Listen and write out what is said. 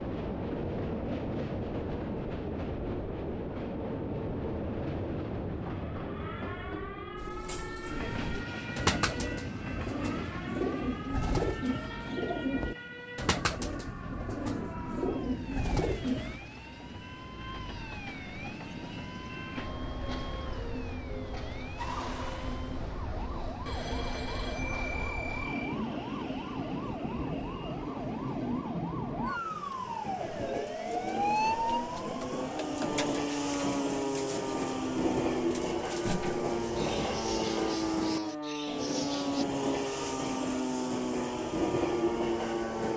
(no speech)